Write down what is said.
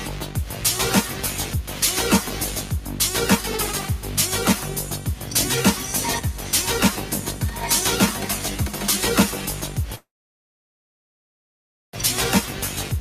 (no speech)